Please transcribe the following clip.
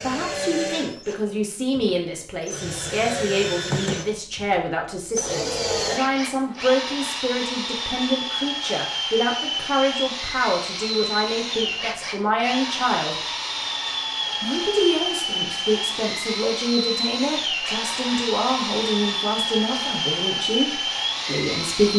Perhaps you think because you see me in this place and scarcely able to leave this chair without assistance, that I am some broken-spirited dependent creature without the courage or power to do what I may think best for my own child. Nobody else wants the expense of lodging a detainer. Trusting to our holding him fast enough, I wouldn't you? William, speaking